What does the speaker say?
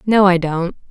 No, I don't.